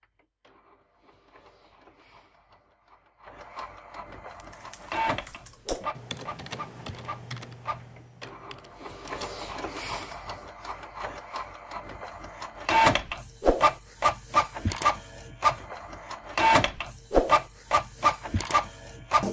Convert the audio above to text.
(no speech)